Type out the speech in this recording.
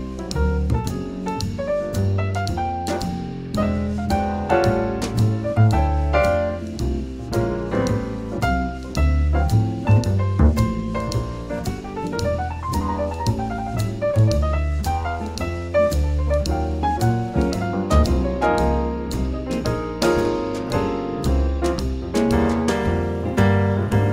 (no speech)